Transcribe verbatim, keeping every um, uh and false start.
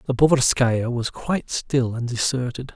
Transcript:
The Povarskaya was quite still and deserted.